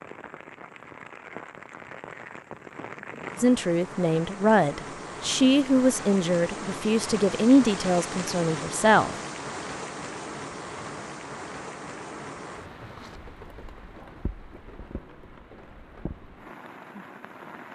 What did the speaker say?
in truth named Rudd. She who was injured refused to give any details concerning herself.